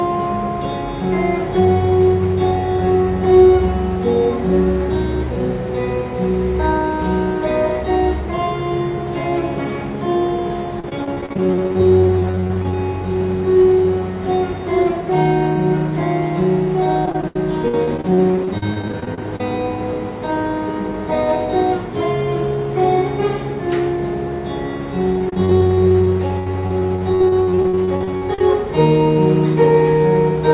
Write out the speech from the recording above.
(no speech)